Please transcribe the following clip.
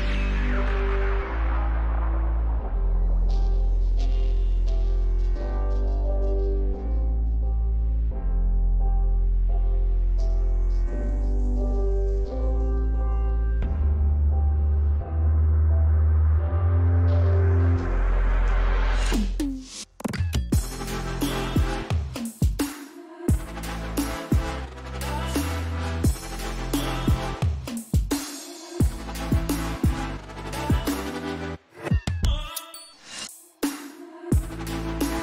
(no speech)